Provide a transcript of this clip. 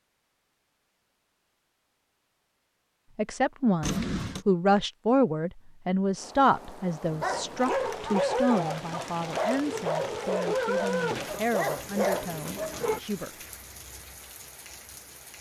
except one who rushed forward and was stopped as though struck to stone by Father Anselm, saying to him in a terrible undertone, "Hubert,